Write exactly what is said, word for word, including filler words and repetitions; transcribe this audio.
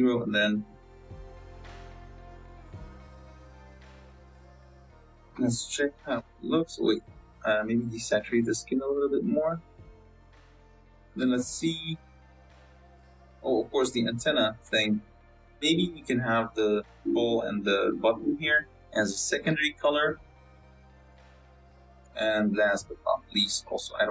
and then let's check how it looks. Wait, uh, maybe desaturate the skin a little bit more. Then let's see. Oh, of course, the antenna thing. Maybe we can have the ball and the button here as a secondary color. And last but not least, also I don't